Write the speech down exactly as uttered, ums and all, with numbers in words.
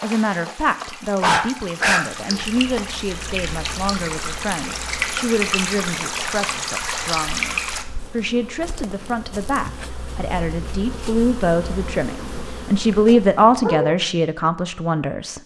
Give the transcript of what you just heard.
As a matter of fact, Belle was deeply offended, and she knew that if she had stayed much longer with her friend, she would have been driven to express herself strongly. For she had twisted the front to the back, had added a deep blue bow to the trimming, and she believed that altogether she had accomplished wonders.